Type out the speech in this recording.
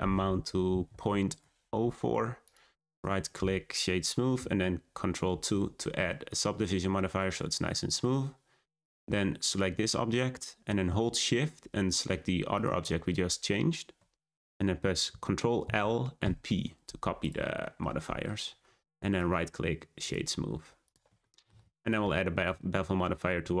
amount to 0.04. Right click, shade smooth, and then Ctrl+2 to add a subdivision modifier so it's nice and smooth. Then select this object and then hold Shift and select the other object we just changed. And then press Ctrl+L and P to copy the modifiers. And then right click, shade smooth. And then we'll add a bevel modifier to